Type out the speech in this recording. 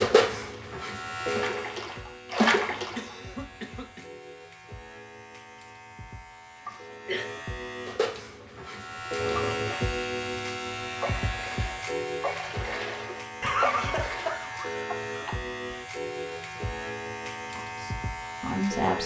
Abs